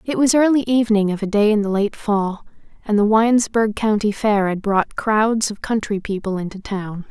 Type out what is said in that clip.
It was early evening of a day in the late fall, and the Winesburg County Fair had brought crowds of country people into town.